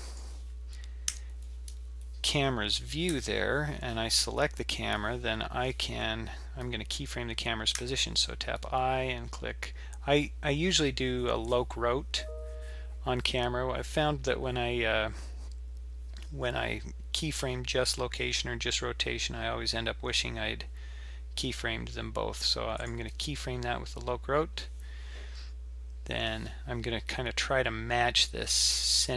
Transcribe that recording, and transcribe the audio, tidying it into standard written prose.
camera's view there and I select the camera, then I'm going to keyframe the camera's position. So tap I and click. I usually do a loc rote on camera. I found that when I keyframe just location or just rotation, I always end up wishing I'd keyframed them both. So I'm going to keyframe that with the loc rote. Then I'm going to kind of try to match this